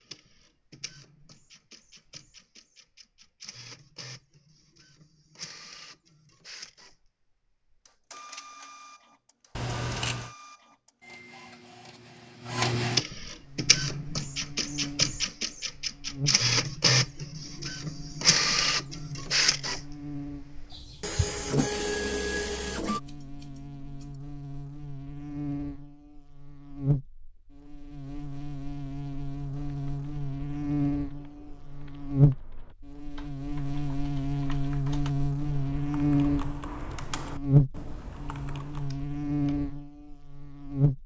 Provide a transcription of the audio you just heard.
(no speech)